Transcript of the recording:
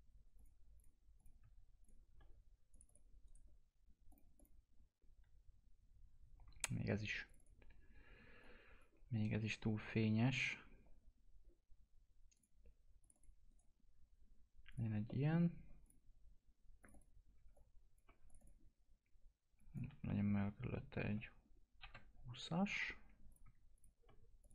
Még ez is túl fényes. Legyen egy ilyen. Legyen meg körülötte egy 20-as.